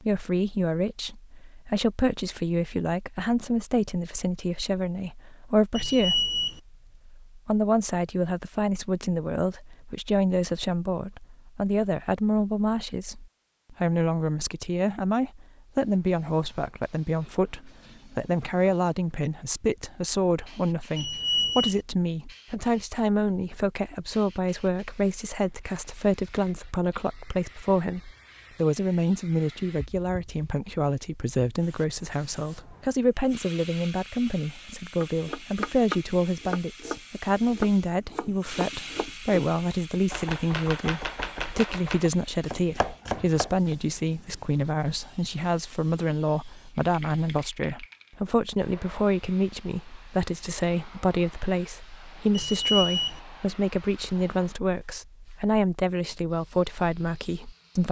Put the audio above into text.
You are free, you are rich. I shall purchase for you, if you like, a handsome estate in the vicinity of Cheverny, or of Bracieux. On the one side you will have the finest woods in the world, which join those of Chambord; on the other, admirable marshes. I am no longer a musketeer, am I? Let them be on horseback, let them be on foot. Let them carry a larding pin, a spit, a sword, or nothing. What is it to me? From time to time only, Fouquet, absorbed by his work, raised his head to cast a furtive glance upon a clock placed before him. There was a remains of military regularity and punctuality preserved in the grocer's household. Because he repents of living in bad company, said Bourville, and prefers you to all his bandits. The cardinal being dead, you will fret. Very well, that is the least silly thing you will do, particularly if he does not shed a tear. She is a Spaniard, you see, this queen of ours, and she has for mother-in-law Madame Anne of Austria. Unfortunately, before he can reach me, that is to say, the body of the place, he must must make a breach in the advanced works, and I am devilishly well fortified, Marquis.